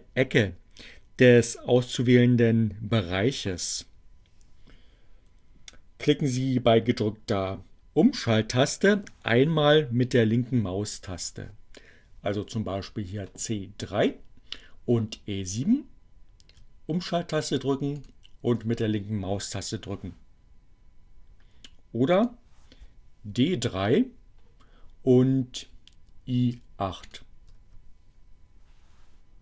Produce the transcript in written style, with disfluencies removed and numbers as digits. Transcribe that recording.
Ecke des auszuwählenden Bereiches. Klicken Sie bei gedrückter Umschalttaste einmal mit der linken Maustaste. Also zum Beispiel hier C3 und E7. Umschalttaste drücken und mit der linken Maustaste drücken. Oder D3 und I8.